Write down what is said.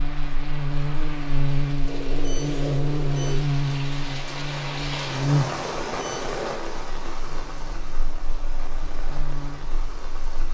(no speech)